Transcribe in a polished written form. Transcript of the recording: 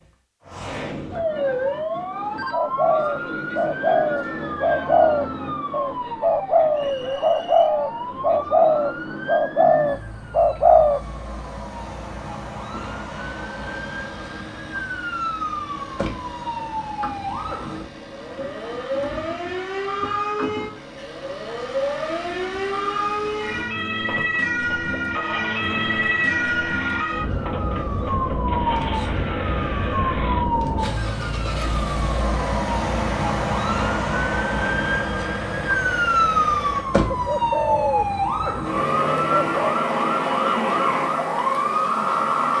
(no speech)